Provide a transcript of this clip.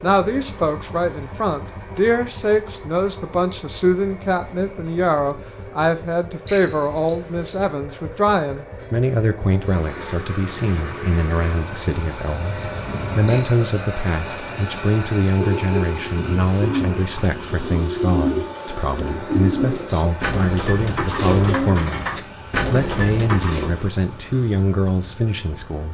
Now these folks right in front, dear sakes knows the bunch of soothing catnip and yarrow I've had to favor old Miss Evans with drying. Many other quaint relics are to be seen in and around the city of Elves. Mementos of the past, which bring to the younger generation knowledge and respect for things gone. This problem is best solved by resorting to the following formula. Let A and B represent two young girls' finishing schools.